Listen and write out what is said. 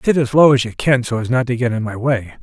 Hit as low as you can so as not to get in my way.